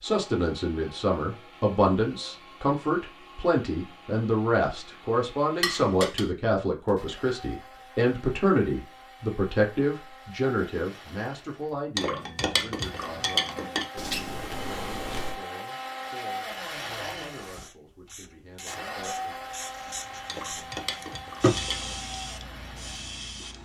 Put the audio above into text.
sustenance in midsummer, abundance, comfort, plenty, and the rest, corresponding somewhat to the Catholic Corpus Christi, and paternity, the protective, generative, masterful idea of which can be handled